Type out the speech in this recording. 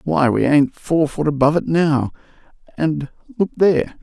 Why, we ain't 4 foot above it now. And look there.